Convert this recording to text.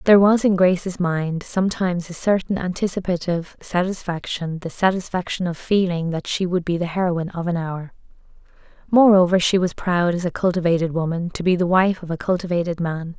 There was in Grace's mind sometimes a certain anticipative satisfaction, the satisfaction of feeling that she would be the heroine of an hour. Moreover, she was proud as a cultivated woman to be the wife of a cultivated man,